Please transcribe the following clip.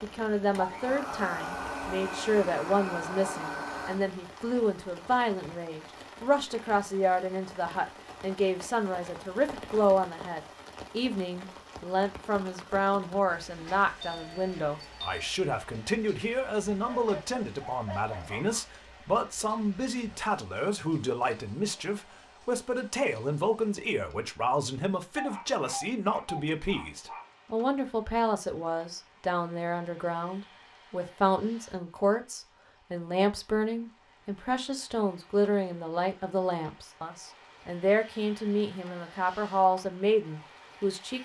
He counted them a third time, made sure that one was missing, and then he flew into a violent rage, rushed across the yard and into the hut, and gave Sunrise a terrific blow on the head. Evening leant from his brown horse and knocked on his window. I should have continued here as an humble attendant upon Madam Venus, but some busy tattlers who delight in mischief whispered a tale in Vulcan's ear which roused in him a fit of jealousy not to be appeased. A wonderful palace it was, down there underground, with fountains and courts, and lamps burning, and precious stones glittering in the light of the lamps. And there came to meet him in the copper halls a maiden whose cheeks